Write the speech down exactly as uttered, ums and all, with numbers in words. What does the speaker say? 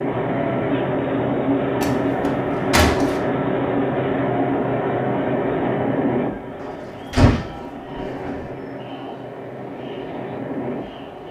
(no speech)